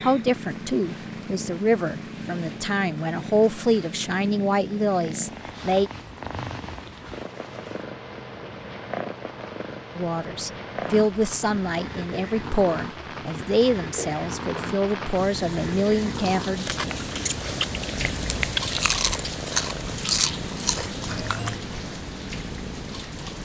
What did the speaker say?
How different, too, was the river from the time when a whole fleet of shining white lilies lay in the waters, filled with sunlight in every pore, as they themselves could fill the pores of a million caverns